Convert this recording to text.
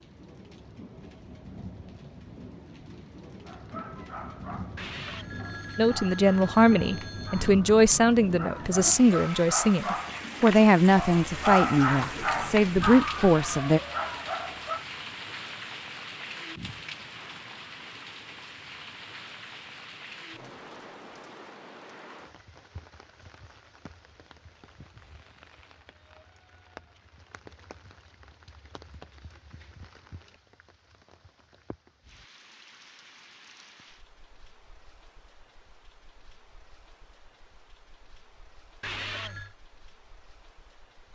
Note in the general harmony, and to enjoy sounding the note as a singer enjoys singing. For they have nothing to fight me with, save the brute force of their...